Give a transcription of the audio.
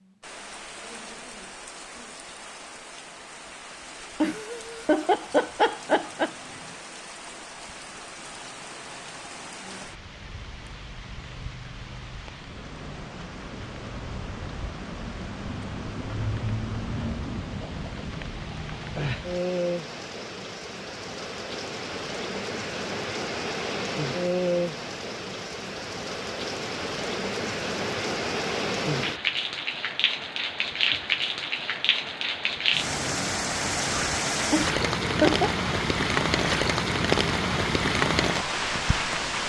(no speech)